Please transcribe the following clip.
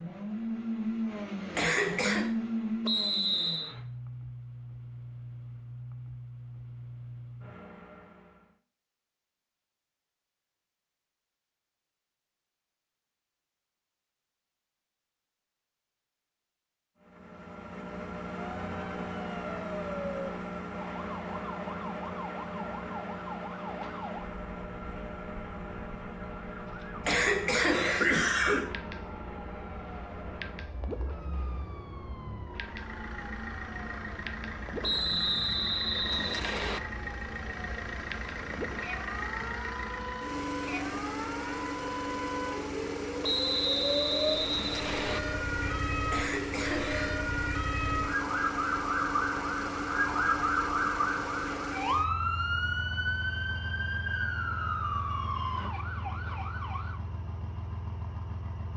(no speech)